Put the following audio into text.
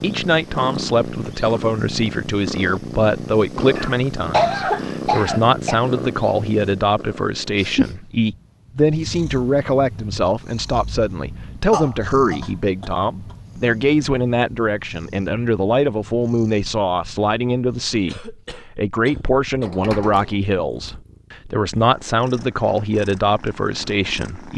Each night Tom slept with the telephone receiver to his ear, but though it clicked many times, there was not sound of the call he had adopted for his station. Then he seemed to recollect himself and stopped suddenly. "Tell them to hurry," he begged Tom. Their gaze went in that direction, and under the light of a full moon they saw, sliding into the sea, a great portion of one of the rocky hills. There was not sound of the call he had adopted for his station.